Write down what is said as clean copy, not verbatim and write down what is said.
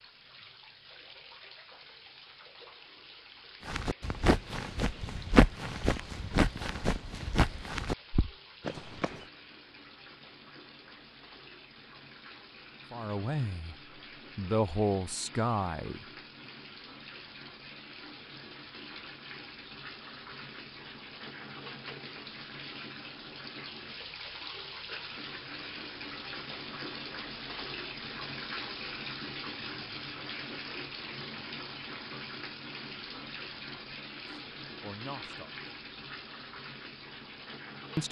Far away, the whole sky. Or Nostoc.